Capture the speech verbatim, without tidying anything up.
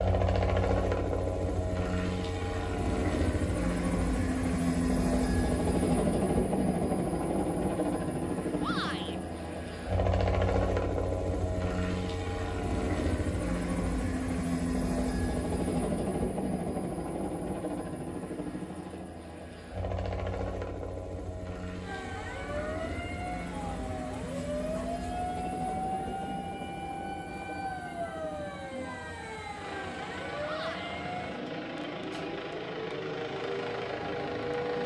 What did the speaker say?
(no speech)